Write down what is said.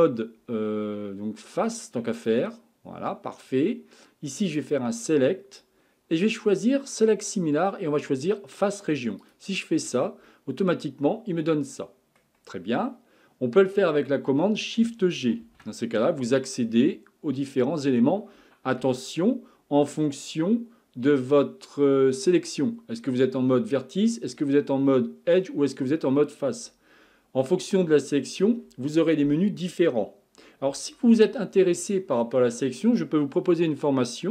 donc face, tant qu'à faire. Voilà, parfait. Ici, je vais faire un select et je vais choisir select similar et on va choisir face région. Si je fais ça, automatiquement, il me donne ça. Très bien. On peut le faire avec la commande Shift G. Dans ces cas-là, vous accédez aux différents éléments. Attention, en fonction de votre sélection. Est-ce que vous êtes en mode vertice? Est-ce que vous êtes en mode edge? Ou est-ce que vous êtes en mode face? En fonction de la sélection, vous aurez des menus différents. Alors, si vous êtes intéressé par rapport à la sélection, je peux vous proposer une formation